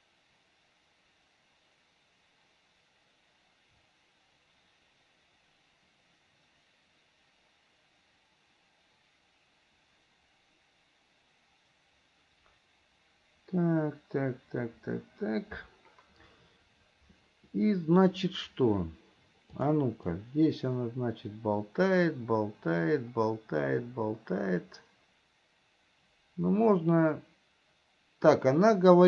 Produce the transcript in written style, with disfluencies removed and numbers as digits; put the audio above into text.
Так. И значит что? А ну-ка, здесь она, значит, болтает. Ну, можно... Так, она говорит...